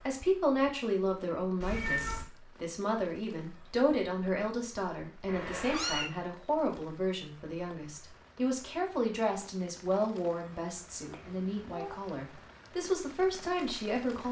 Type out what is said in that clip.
As people naturally love their own likeness, this mother even doted on her eldest daughter and at the same time had a horrible aversion for the youngest. He was carefully dressed in his well-worn best suit and a neat white collar. This was the first time she ever called